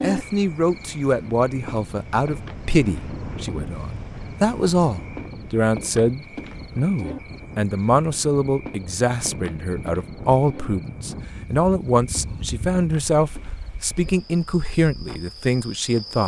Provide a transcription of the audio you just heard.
Ethne wrote to you at Wadi Halfa out of pity, she went on. That was all. Durrant said, no. And the monosyllable exasperated her out of all prudence, and all at once she found herself speaking incoherently the things which she had thought.